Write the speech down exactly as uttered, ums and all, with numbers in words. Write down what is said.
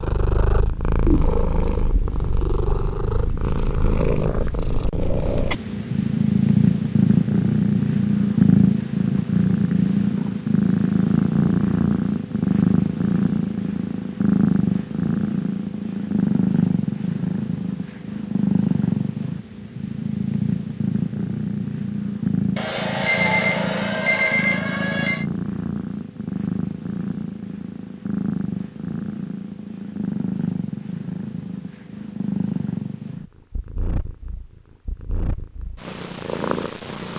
(no speech)